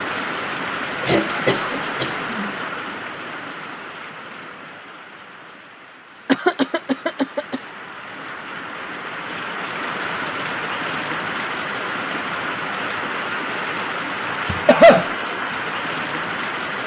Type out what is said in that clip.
(no speech)